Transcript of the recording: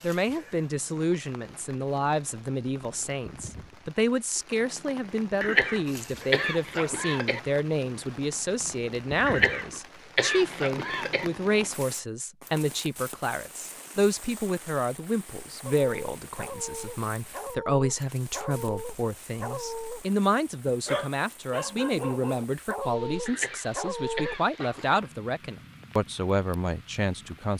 There may have been disillusionments in the lives of the medieval saints, but they would scarcely have been better pleased if they could have foreseen that their names would be associated nowadays, chiefly with racehorses and the cheaper clarets. Those people with her are the Wimples, very old acquaintances of mine. They're always having trouble, poor things. In the minds of those who come after us, we may be remembered for qualities and successes which we quite left out of the reckoning. Whatsoever might chance to constitute